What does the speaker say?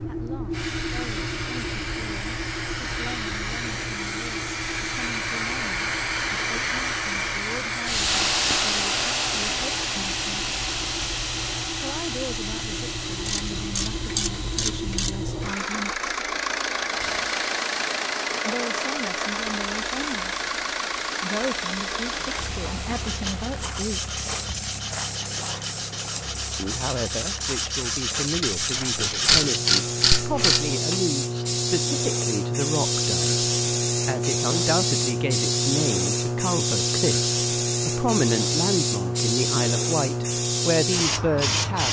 At last, ideas about the victory landed in rapid multiplication in the last 5 minutes. There were some lessons on the way onwards. Very fond of Greek history and everything about the Greeks. However, which will be familiar to readers of Tennyson, probably alludes specifically to the rock dove, as it undoubtedly gave its name to Culver Cliff, a prominent landmark in the Isle of Wight, where these birds have